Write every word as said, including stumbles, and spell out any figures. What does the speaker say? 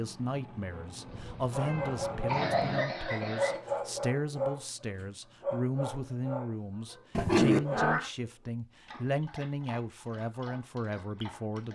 nightmares of endless pillars beyond pillars, stairs above stairs, rooms within rooms, changing, shifting, lengthening out forever and forever before the